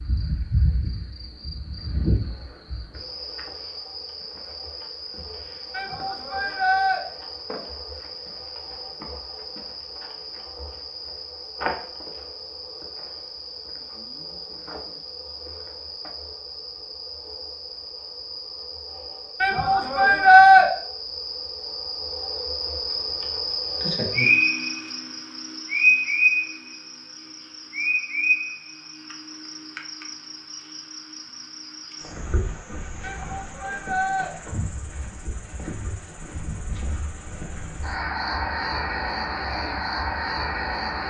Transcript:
(no speech)